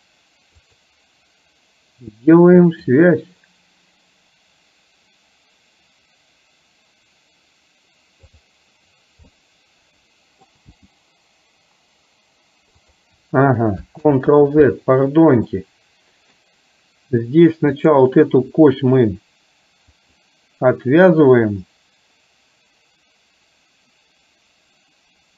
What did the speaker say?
Сделаем связь. Ага, Ctrl-Z, пардоньте. Здесь сначала вот эту кость мы отвязываем.